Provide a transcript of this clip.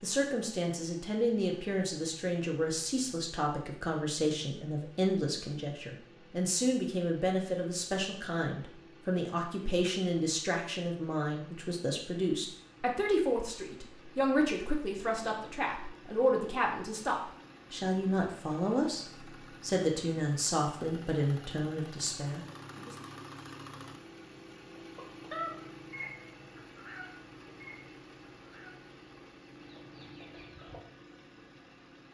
The circumstances attending the appearance of the stranger were a ceaseless topic of conversation and of endless conjecture, and soon became a benefit of a special kind, from the occupation and distraction of mind which was thus produced. At 34th Street, young Richard quickly thrust up the trap, and ordered the cabman to stop. "Shall you not follow us?" said the two nuns softly, but in a tone of despair.